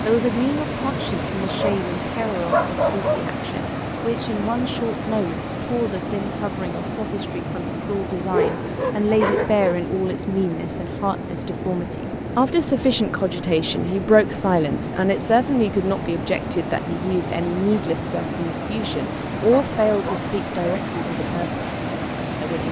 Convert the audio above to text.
There was a gleam of conscience in the shame and terror of this hasty action, which in one short moment tore the thin covering of sophistry from the cruel design, and laid it bare in all its meanness and heartless deformity. After sufficient cogitation he broke silence, and it certainly could not be objected that he used any needless circumlocution, or failed to speak directly to the purpose. "I will